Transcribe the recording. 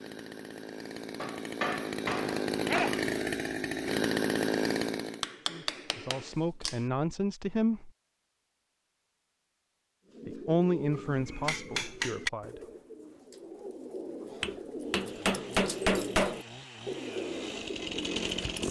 It's all smoke and nonsense to him. The only inference possible, he replied.